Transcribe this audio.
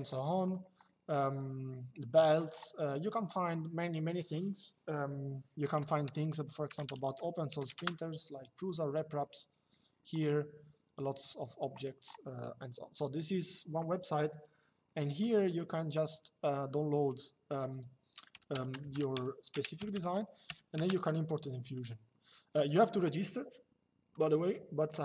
and so on. The belts, you can find many things. You can find things, for example, about open source printers like Prusa, RepRaps, here, lots of objects and so on. So this is one website, and here you can just download your specific design, and then you can import it in Fusion. You have to register, by the way, but